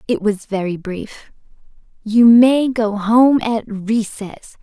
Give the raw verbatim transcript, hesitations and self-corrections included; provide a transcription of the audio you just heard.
It was very brief. You may go home at recess.